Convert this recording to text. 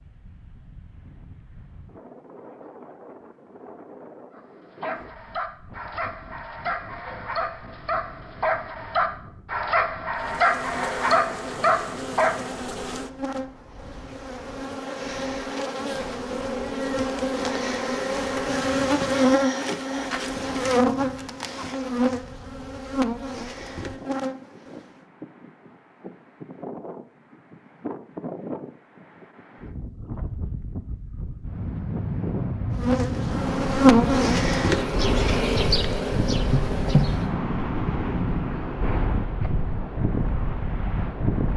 (no speech)